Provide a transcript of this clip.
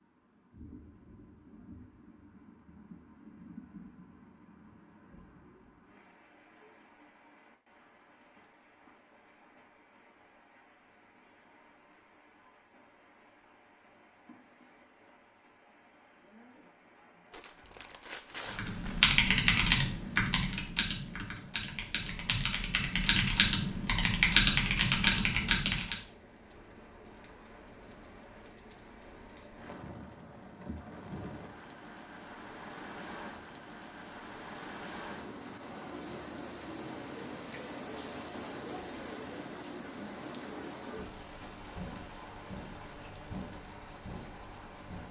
(no speech)